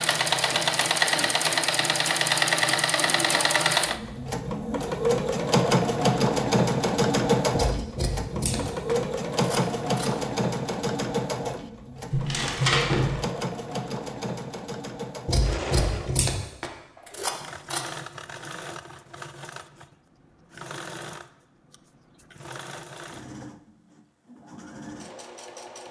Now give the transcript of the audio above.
(no speech)